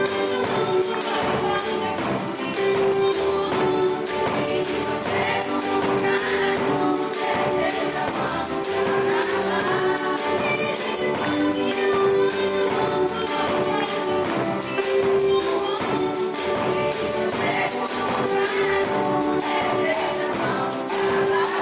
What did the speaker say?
(no speech)